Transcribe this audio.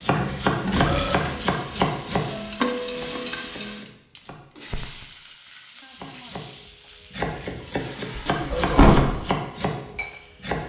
(no speech)